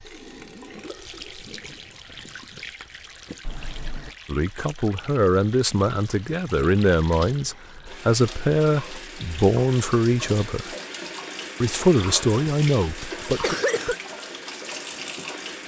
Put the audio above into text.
recoupled her and this man together in their minds as a pair born for each other. It's full of the story, I know, but